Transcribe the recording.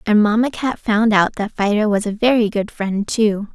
And Mama Cat found out that Fido was a very good friend too.